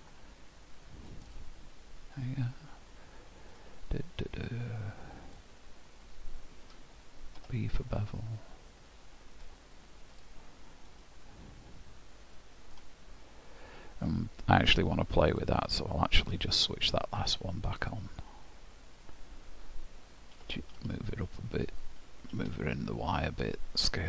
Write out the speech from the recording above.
B for bevel. I actually want to play with that, so I'll actually just switch that last one back on. Move it up a bit, move it in the Y a bit, scale